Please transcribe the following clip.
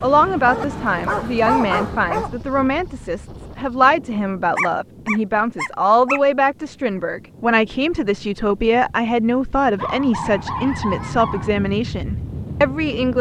Along about this time, the young man finds that the romanticists have lied to him about love, and he bounces all the way back to Strindberg. When I came to this utopia, I had no thought of any such intimate self-examination. Every English